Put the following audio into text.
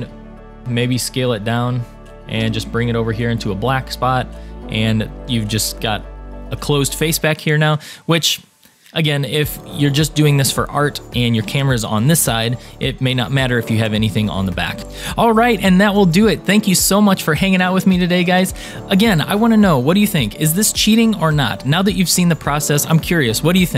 maybe scale it down and just bring it over here into a black spot, and you've just got a closed face back here now, which again, if you're just doing this for art and your camera is on this side, it may not matter if you have anything on the back. All right, and that will do it. Thank you so much for hanging out with me today, guys. Again, I want to know, what do you think? Is this cheating or not? Now that you've seen the process, I'm curious, what do you think?